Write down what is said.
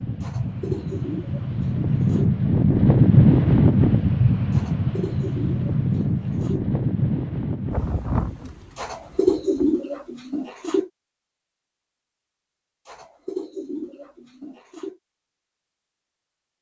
(no speech)